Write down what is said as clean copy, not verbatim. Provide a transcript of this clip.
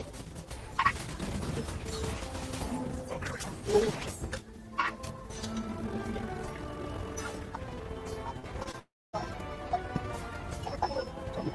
(no speech)